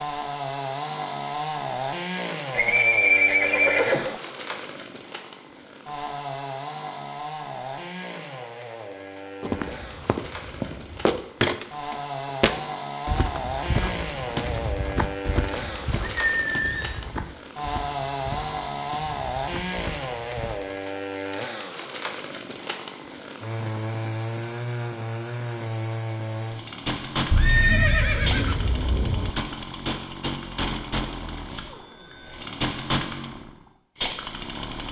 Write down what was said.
(no speech)